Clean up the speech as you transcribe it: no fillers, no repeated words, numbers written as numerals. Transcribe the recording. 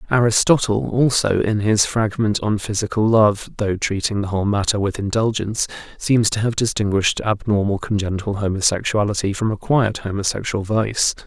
Aristotle also, in his fragment on physical love, though treating the whole matter with indulgence, seems to have distinguished abnormal congenital homosexuality from acquired homosexual vice.